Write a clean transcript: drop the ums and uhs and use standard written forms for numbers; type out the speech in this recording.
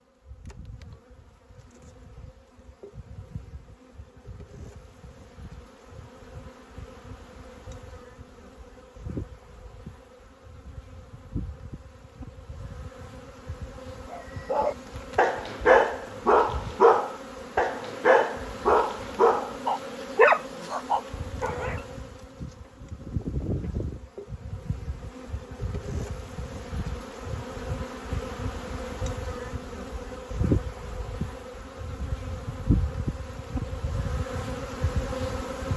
(no speech)